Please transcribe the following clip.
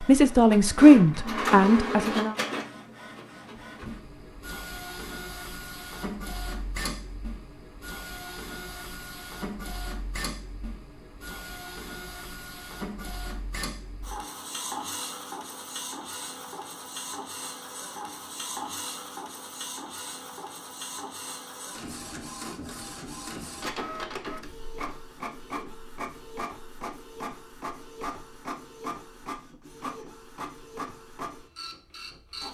Mrs. Darling screamed, and, as he went up,